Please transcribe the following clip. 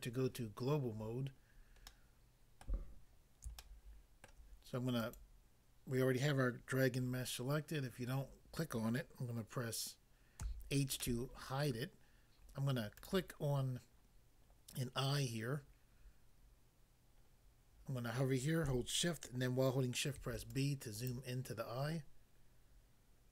to go to global mode. So we already have our dragon mesh selected. If you don't click on it, I'm going to press H to hide it. I'm going to click on an eye here. I'm going to hover here, hold shift, and then while holding shift, press B to zoom into the eye.